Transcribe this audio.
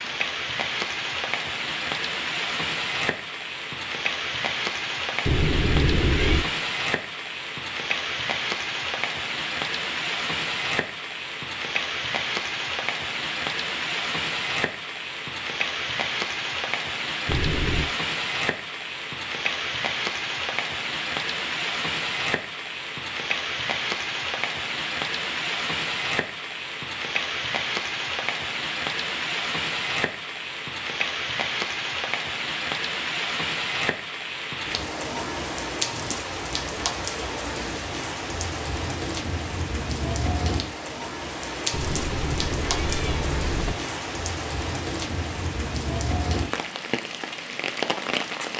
(no speech)